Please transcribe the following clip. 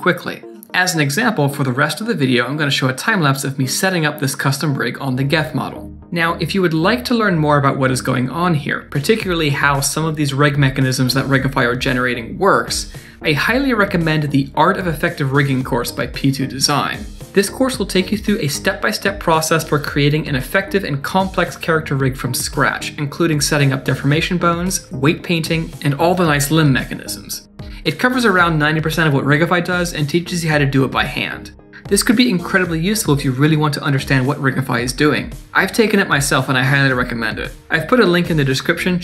quickly. As an example, for the rest of the video, I'm going to show a time-lapse of me setting up this custom rig on the Geth model. Now, if you would like to learn more about what is going on here, particularly how some of these rig mechanisms that Rigify are generating works, I highly recommend the Art of Effective Rigging course by P2 Design. This course will take you through a step-by-step process for creating an effective and complex character rig from scratch, including setting up deformation bones, weight painting, and all the nice limb mechanisms. It covers around 90% of what Rigify does and teaches you how to do it by hand. This could be incredibly useful if you really want to understand what Rigify is doing. I've taken it myself and I highly recommend it. I've put a link in the description.